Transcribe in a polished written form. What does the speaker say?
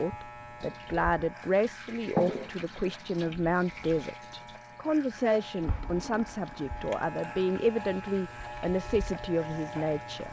thought that glided gracefully off to the question of Mount Desert, conversation on some subject or other being evidently a necessity of his nature.